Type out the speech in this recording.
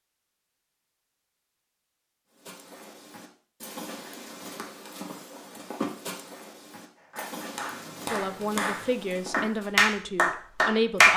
Of one of the figures and of an attitude, unable to